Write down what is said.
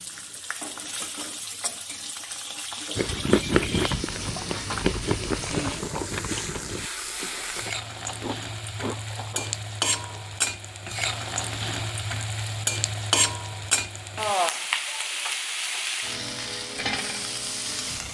(no speech)